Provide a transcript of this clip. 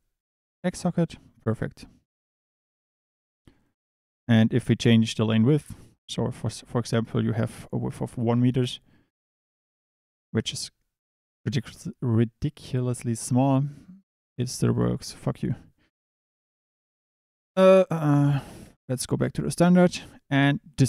X socket, perfect. And if we change the lane width, so for example, you have a width of 1 meter, which is ridiculously small, it still works. Fuck you. Let's go back to the standard, and this